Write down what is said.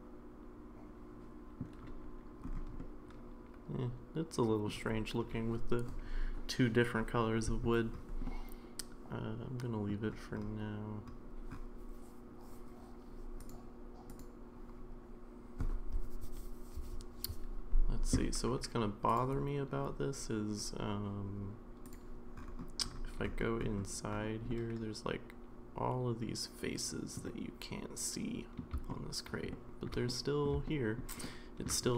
Yeah, it's a little strange looking with the two different colors of wood. I'm gonna leave it for now. Let's see, so what's gonna bother me about this is if I go inside here, there's like all of these faces that you can't see on this crate, but they're still here. It's still